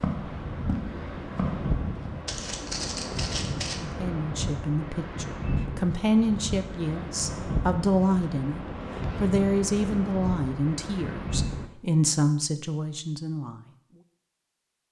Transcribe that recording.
Companionship in the picture. Companionship, yes, of delight in it, for there is even delight in tears in some situations in life.